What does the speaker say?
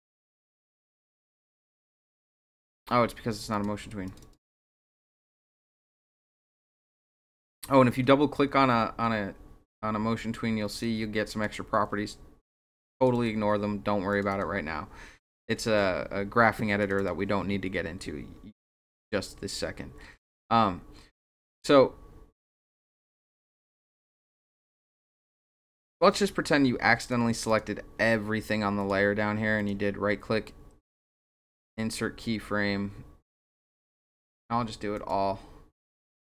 Oh, it's because it's not a motion tween. Oh, and if you double click on a motion tween, you'll see you get some extra properties. Totally ignore them. Don't worry about it right now. It's a graphing editor that we don't need to get into just this second. So let's just pretend you accidentally selected everything on the layer down here and you did right click, insert keyframe. I'll just do it all.